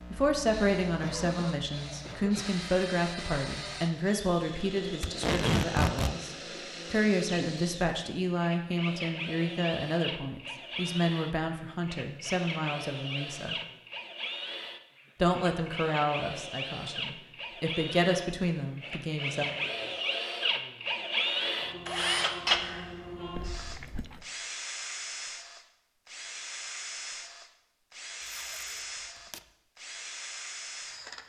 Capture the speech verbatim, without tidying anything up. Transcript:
Before separating on our several missions, Coonskin photographed the party, and Griswold repeated his description of the outlaws. Couriers had been dispatched to Ely, Hamilton, Eureka, and other points. These men were bound for Hunter, seven miles over the mesa. Don't let them corral us, I cautioned. If they get us between them, the game is up.